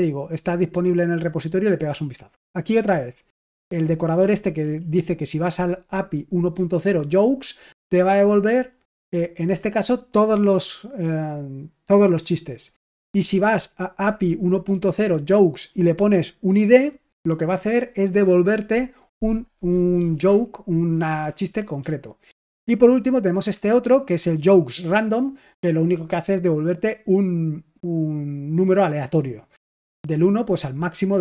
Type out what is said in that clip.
digo, está disponible en el repositorio y le pegas un vistazo. Aquí otra vez, el decorador este que dice que si vas al API 1.0 jokes, te va a devolver, en este caso, todos los chistes. Y si vas a API 1.0 jokes y le pones un ID, lo que va a hacer es devolverte un joke, un chiste concreto. Y por último tenemos este otro, que es el jokes random, que lo único que hace es devolverte un número aleatorio. Del 1 pues al máximo